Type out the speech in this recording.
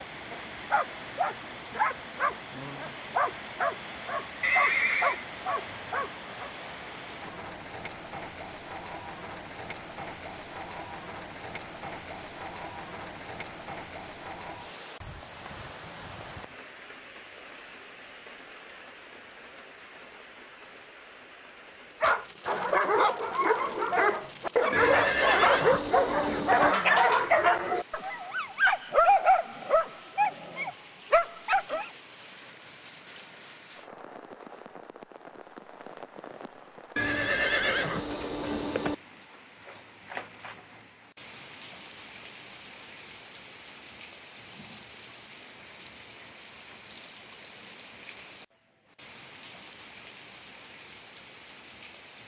(no speech)